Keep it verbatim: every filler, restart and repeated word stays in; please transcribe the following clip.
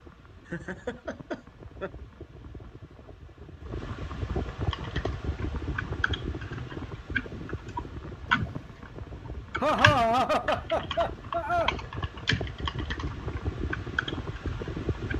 Ha ha!